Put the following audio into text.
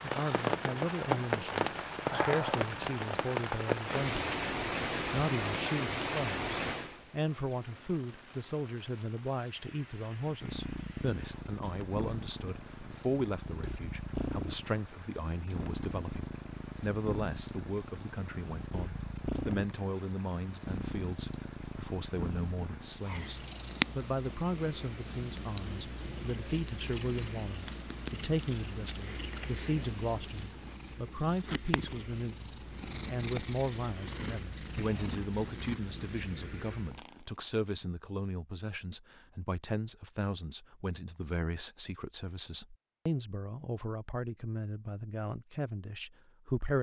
army had little ammunition, scarcely exceeding 40 barrels only, not even shoes or clothes, and for want of food, the soldiers had been obliged to eat their own horses. Ernest and I well understood, before we left the refuge, how the strength of the Iron Heel was developing. Nevertheless, the work of the country went on. The men toiled in the mines and fields, perforce they were no more than slaves. But by the progress of the King's arms, the defeat of Sir William Waller, the taking of Bristol, the siege of Gloucester, a cry for peace was renewed, and with more violence than ever. He went into the multitudinous divisions of the government, took service in the colonial possessions, and by tens of thousands went into the various secret services. Gainsborough, over a party commanded by the gallant Cavendish, who perished